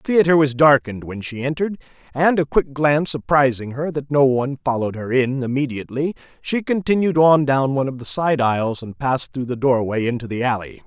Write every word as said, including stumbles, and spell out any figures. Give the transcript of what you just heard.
theater was darkened when she entered, and a quick glance apprising her that no one followed her in immediately, she continued on down one of the side aisles and passed through the doorway into the alley.